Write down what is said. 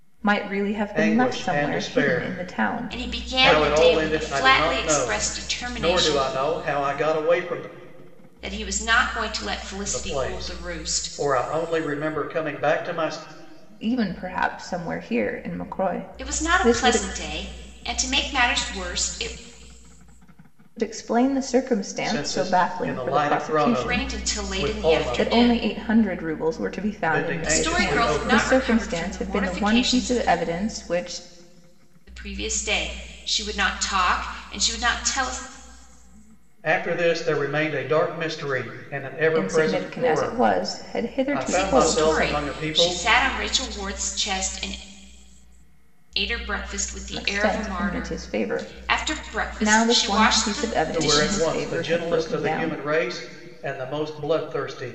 might really have been left somewhere hidden in the town. And he began the day with a flatly expressed determination nor do I know how I got away from that he was not going to let Felicity rule the roost. For I only remember coming back to my... Even perhaps somewhere here in McCroy. It was not a pleasant day, and to make matters worse, it would explain the circumstance so baffling for the prosecution. Rained until late in the afternoon. That only 800 rubles were to be found in his hand. The circumstance had been the one piece of evidence which... The previous day, she would not talk, and she would not tell us... After this, there remained a dark mystery and an ever-present horror. Insignificant as it was, had hitherto she sat on Rachel Worth's chest and ate her breakfast with the air of a martyr. His favor. After breakfast, now this she one piece of evidence in his favor the gentlest of the human race and the most bloodthirsty.